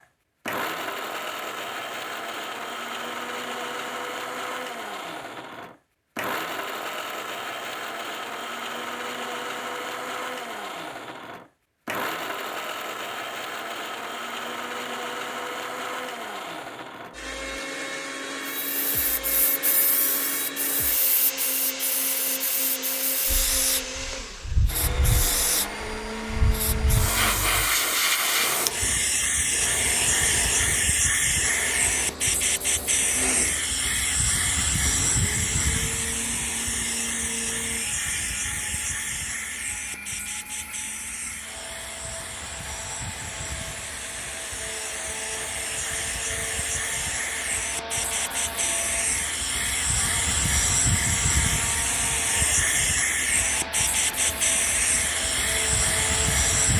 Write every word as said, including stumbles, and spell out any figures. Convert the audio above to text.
(no speech)